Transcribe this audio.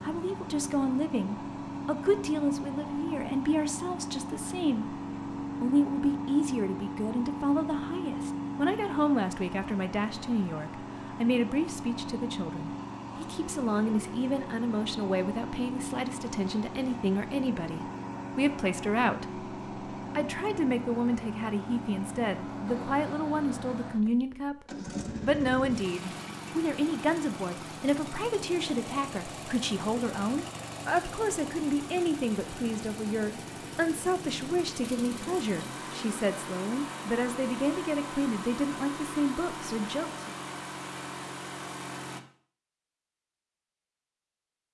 I believe we'll just go on living a good deal as we live here and be ourselves just the same. Only it will be easier to be good and to follow the highest. When I got home last week after my dash to New York, I made a brief speech to the children. He keeps along in his even, unemotional way without paying the slightest attention to anything or anybody. We have placed her out. I tried to make the woman take Hattie Heaphy instead, the quiet little one who stole the communion cup. But no, indeed. Were there any guns aboard, and if a privateer should attack her, could she hold her own? Of course I couldn't be anything but pleased over your unselfish wish to give me pleasure, she said slowly, but as they began to get acquainted, they didn't like the same books or jokes